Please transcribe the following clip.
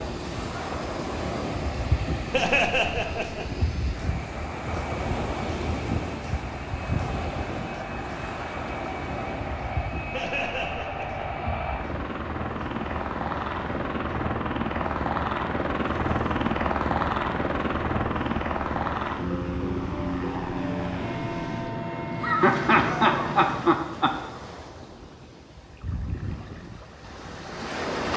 (no speech)